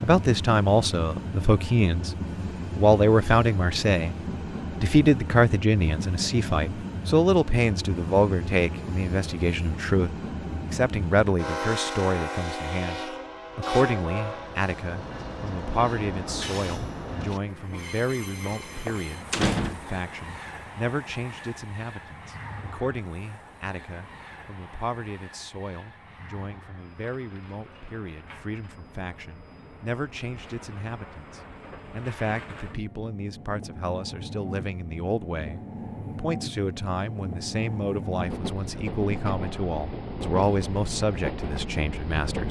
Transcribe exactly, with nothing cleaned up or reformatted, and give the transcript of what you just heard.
About this time also, the Phocians, while they were founding Marseille, defeated the Carthaginians in a sea fight. So little pains do the vulgar take in the investigation of truth, accepting readily the first story that comes to hand. Accordingly, Attica, from the poverty of its soil, enjoying from a very remote period freedom from faction, never changed its inhabitants. Accordingly, Attica, from the poverty of its soil, enjoying from a very remote period freedom from faction, never changed its inhabitants. And the fact that the people in these parts of Hellas are still living in the old way points to a time when the same mode of life was once equally common to all, as were always most subject to this change of masters.